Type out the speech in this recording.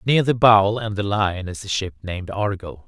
Near the bowl and the line is a ship named Argo.